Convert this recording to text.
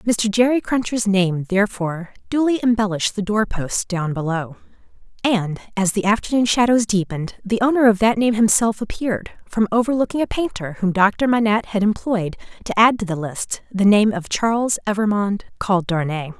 Mr. Jerry Cruncher's name, therefore, duly embellished the doorposts down below. And, as the afternoon shadows deepened, the owner of that name himself appeared, from overlooking a painter whom Dr. Manette had employed to add to the list the name of Charles Evrémonde, called Darnay.